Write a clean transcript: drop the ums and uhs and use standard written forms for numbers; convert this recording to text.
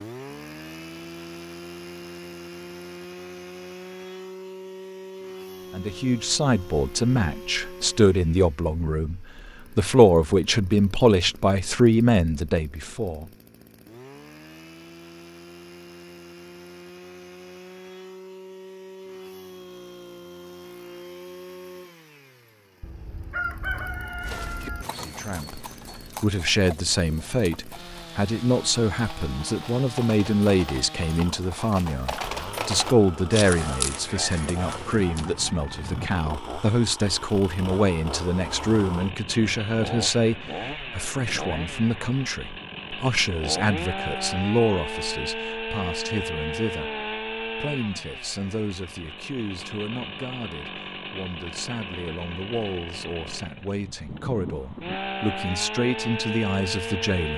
And a huge sideboard to match stood in the oblong room, the floor of which had been polished by 3 men the day before. The tramp would have shared the same fate had it not so happened that one of the maiden ladies came into the farmyard to scold the dairymaids for sending up cream that smelt of the cow. The hostess called him away into the next room, and Katusha heard her say, "A fresh one from the country." Ushers, advocates and law officers passed hither and thither. Plaintiffs and those of the accused who were not guarded wandered sadly along the walls or sat waiting corridor, looking straight into the eyes of the jailer.